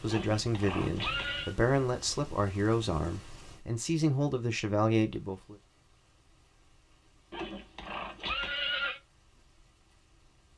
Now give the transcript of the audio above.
was addressing Vivian, the Baron let slip our hero's arm, and seizing hold of the Chevalier de Beaufort.